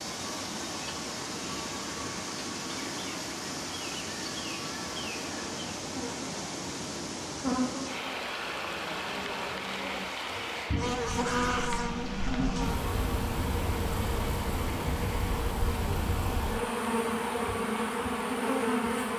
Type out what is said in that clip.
(no speech)